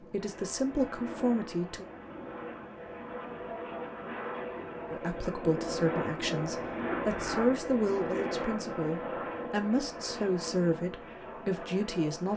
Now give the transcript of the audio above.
It is the simple conformity to applicable to certain actions that serves the will as its principle, and must so serve it if duty is not